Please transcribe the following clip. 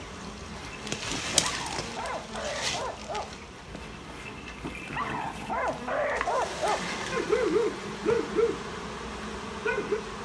(no speech)